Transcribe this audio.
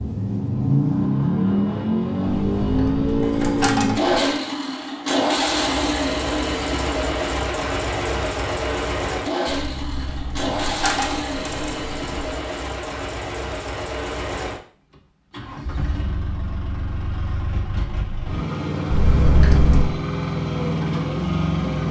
(no speech)